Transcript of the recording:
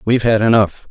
We've had enough.